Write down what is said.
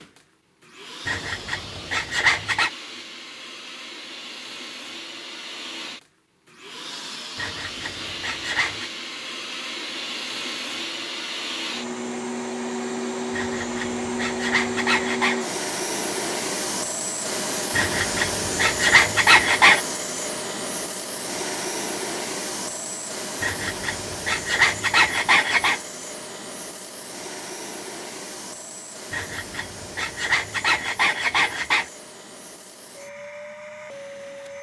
(no speech)